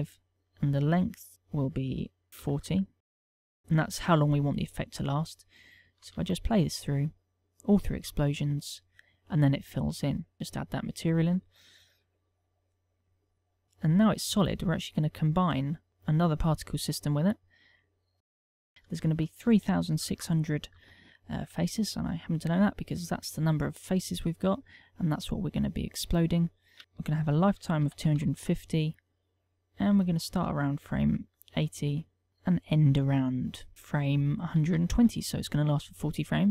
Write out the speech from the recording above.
and the length will be 40, and that's how long we want the effect to last. So if I just play this through, all 3 explosions, and then it fills in. Just add that material in. And now it's solid, we're actually going to combine another particle system with it. There's going to be 3,600 faces, and I happen to know that because that's the number of faces we've got, and that's what we're going to be exploding. We're going to have a lifetime of 250, and we're going to start around frame 80 and end around frame 120, so it's going to last for 40 frames.